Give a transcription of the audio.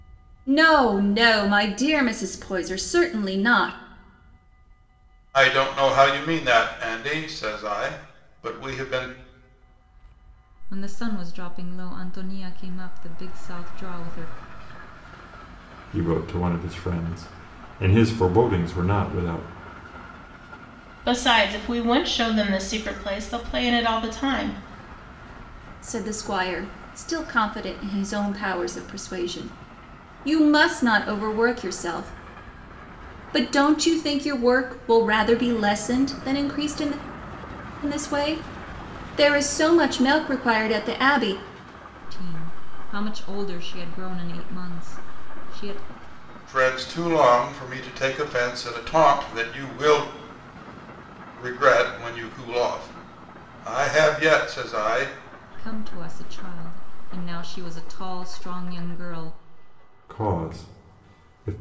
No, no, my dear Mrs. Poyser, certainly not. I don't know how you mean that, Andy, says I, but we have been... When the sun was dropping low, Antonia came up the big south draw with her. He wrote to one of his friends, and his forebodings were not without. Besides, if we once show them this secret place, they'll play in it all the time, said the squire, still confident in his own powers of persuasion. You must not overwork yourself. But don't you think your work will rather be lessened than increased in this way? There is so much milk required at the Abbey. How much older she had grown in 8 months. She had... Fred's too long for me to take offense at a taunt that you will regret when you cool off. I have yet, says I, come to us a child, and now she was a tall, strong young girl. Cause